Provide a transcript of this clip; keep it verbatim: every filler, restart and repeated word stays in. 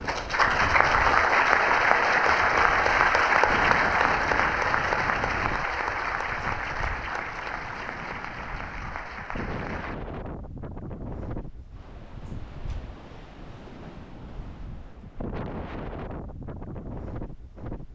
(no speech)